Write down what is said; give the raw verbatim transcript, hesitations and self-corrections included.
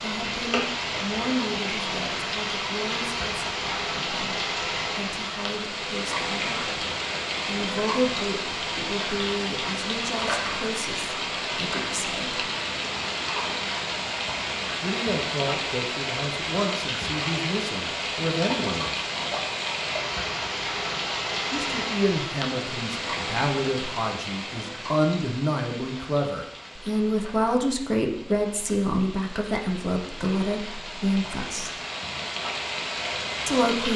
Nothing more needed yet are the glorious gifts of God than to hide his honor. And the vulgar brute will be as rich as Croesus, I dare say. We have thought go through the house at once and see who's missing, or if anyone is. Mister Ian Hamilton's Ballad of Hadji is undeniably clever. And with Wilder's great red seal on the back of the envelope, the letter ran thus. To our